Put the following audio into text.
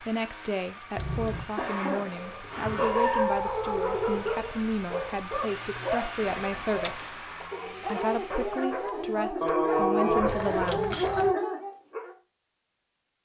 The next day, at 4 o'clock in the morning, I was awakened by the steward whom Captain Nemo had placed expressly at my service. I got up quickly, dressed, and went into the lounge.